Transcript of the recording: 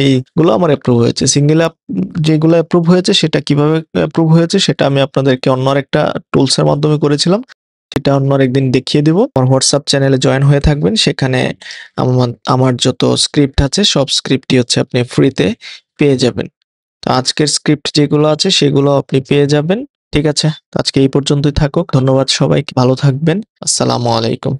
এইগুলো আমার অ্যাপ্রুভ হয়েছে। সিঙ্গেল অ্যাপ যেগুলো অ্যাপ্রুভ হয়েছে সেটা কিভাবে অ্যাপ্রুভ হয়েছে সেটা আমি আপনাদেরকে অন্য একটা টুলসের মাধ্যমে করেছিলাম, সেটা অন্য একদিন দেখিয়ে দেব। আমার হোয়াটসঅ্যাপ চ্যানেলে জয়েন হয়ে থাকবেন, সেখানে আমার যত স্ক্রিপ্ট আছে সব স্ক্রিপ্টই হচ্ছে আপনি ফ্রিতে পেয়ে যাবেন। তো আজকের স্ক্রিপ্ট যেগুলো আছে সেগুলো আপনি পেয়ে যাবেন। ঠিক আছে, আজকে এই পর্যন্তই থাকুক। ধন্যবাদ সবাইকে, ভালো থাকবেন। আসসালামু আলাইকুম।